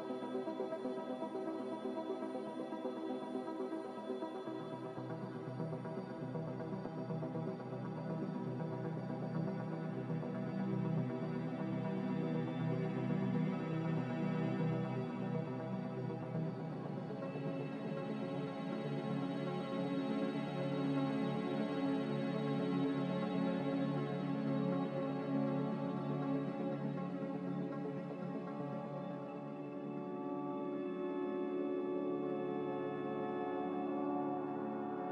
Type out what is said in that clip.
(no speech)